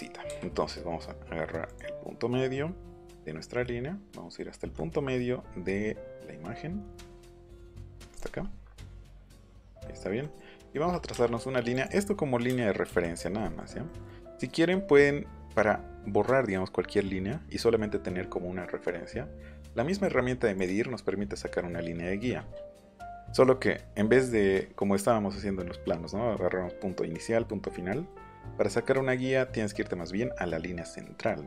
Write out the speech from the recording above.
rectita. Entonces vamos a agarrar el punto medio de nuestra línea, vamos a ir hasta el punto medio de la imagen, hasta acá, ahí está bien, y vamos a trazarnos una línea, esto como línea de referencia nada más, ¿ya? Si quieren pueden, para borrar digamos cualquier línea y solamente tener como una referencia, la misma herramienta de medir nos permite sacar una línea de guía. Solo que en vez de, como estábamos haciendo en los planos, ¿no? Agarramos punto inicial, punto final. Para sacar una guía tienes que irte más bien a la línea central,